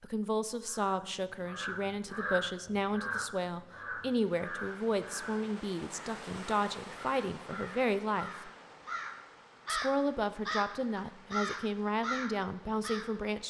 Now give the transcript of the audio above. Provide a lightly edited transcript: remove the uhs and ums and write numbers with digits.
A convulsive sob shook her, and she ran into the bushes, now into the swale, anywhere to avoid the swarming bees, ducking, dodging, fighting for her very life. A squirrel above her dropped a nut, and as it came rattling down, bouncing from branch